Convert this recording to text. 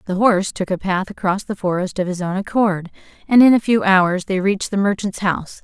The horse took a path across the forest of his own accord, and in a few hours they reached the merchant's house.